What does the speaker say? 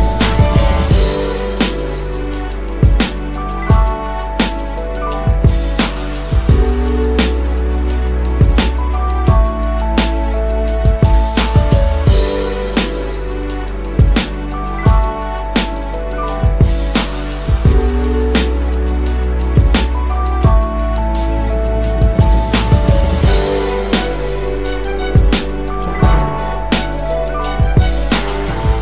(no speech)